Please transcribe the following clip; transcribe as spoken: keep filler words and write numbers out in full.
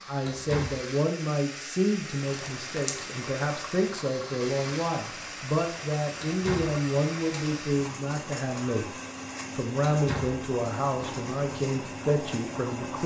I said that one might seem to make mistakes, and perhaps think so for a long while, but that in the end one would be proved not to have made it. From Ramelton to our house when I came to fetch you from the